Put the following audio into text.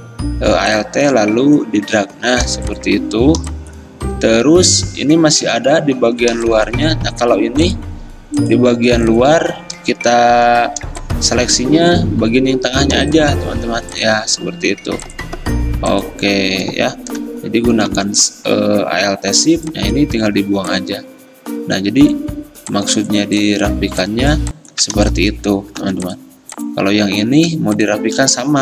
ALT lalu di drag. Nah seperti itu. Terus ini masih ada di bagian luarnya. Nah kalau ini di bagian luar kita seleksinya bagian yang tengahnya aja teman-teman ya, seperti itu. Oke ya, jadi gunakan ALT shift. Nah ini tinggal dibuang aja. Nah jadi maksudnya dirapikannya seperti itu teman-teman. Kalau yang ini mau dirapikan sama